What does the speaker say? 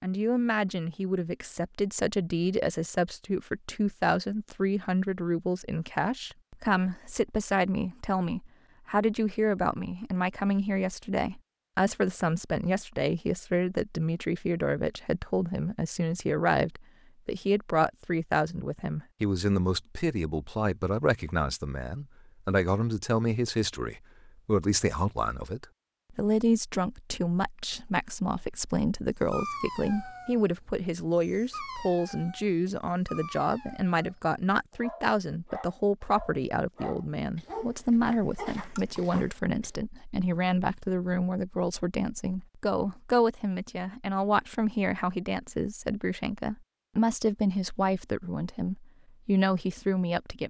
And do you imagine he would have accepted such a deed as a substitute for 2,300 rubles in cash? Come, sit beside me, tell me, how did you hear about me and my coming here yesterday? As for the sum spent yesterday, he asserted that Dmitri Fyodorovich had told him, as soon as he arrived, that he had brought 3,000 with him. He was in the most pitiable plight, but I recognized the man, and I got him to tell me his history, or at least the outline of it. The lady's drunk too much, Maximov explained to the girls, giggling. He would have put his lawyers, Poles and Jews onto the job, and might have got not 3,000, but the whole property out of the old man. What's the matter with him? Mitya wondered for an instant, and he ran back to the room where the girls were dancing. Go with him, Mitya, and I'll watch from here how he dances, said Grushenka. It must have been his wife that ruined him. You know he threw me up to get